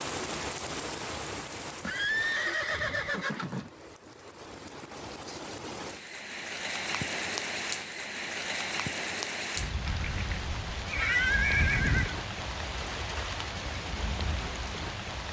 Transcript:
(no speech)